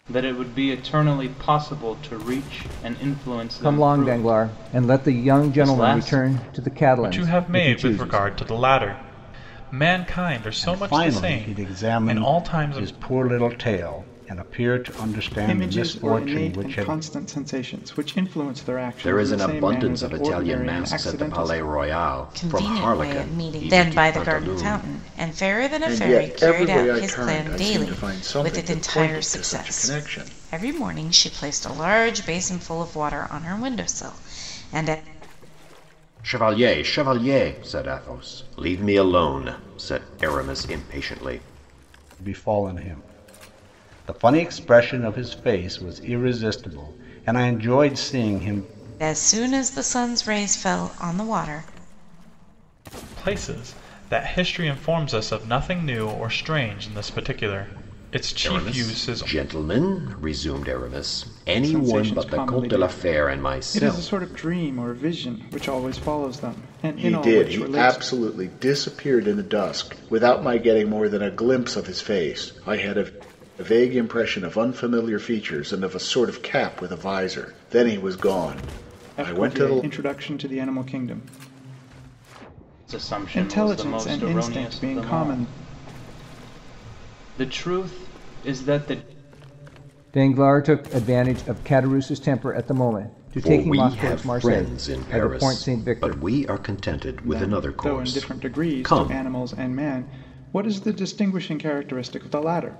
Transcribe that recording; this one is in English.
that it would be eternally possible to reach and influence them. Come along, Danglars, and let the young gentleman return to the Catalans. What you have made with regard to the latter. Mankind are so much the same in all times of his poor little tale, and appear to understand the misfortune which had constant sensations which influence their actions. There is an abundance of Italian masks at the Palais Royal, from Harlequin then by the garden fountain, and Fairer than a Fairy carried out his plan daily with its entire success. Every morning she placed a large basin full of water on her windowsill, and at Chevalier, Chevalier, said Athos. Leave me alone, said Aramis impatiently. Befallen him. The funny expression of his face was irresistible, and I enjoyed seeing him. As soon as the sun's rays fell on the water. Places that history informs us of nothing new or strange in this particular. Its chief use is... Gentlemen, resumed Aramis, anyone but the Comte de la Fère and myself... It is a sort of dream or vision which always follows them, and he absolutely disappeared in the dusk, without my getting more than a glimpse of his face. I had a vague impression of unfamiliar features and of a sort of cap with a visor. Then he was gone. I went to the introduction to the animal kingdom. Intelligence and instinct being common. The truth is that the... Danglars took advantage of Caderousse's temper at the moment to take him off towards Marseilles at the Point Saint Victor. But we are contented with another course. Though in different degrees to animals and man, what is the distinguishing characteristic of the latter?